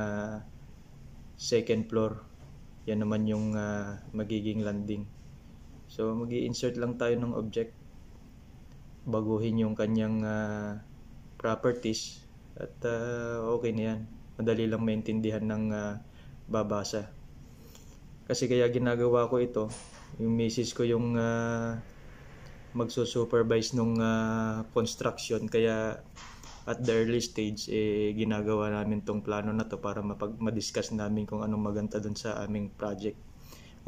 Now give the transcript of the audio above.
second floor. Yan naman yung magiging landing. So mag-i-insert lang tayo ng object, baguhin yung kanyang properties at okay na yan. Madali lang maintindihan ng babasa. Kasi kaya ginagawa ko ito, yung misis ko yung magsusupervise nung construction, kaya at the early stage ginagawa namin tong plano na to para ma-discuss namin kung anong maganda dun sa aming project.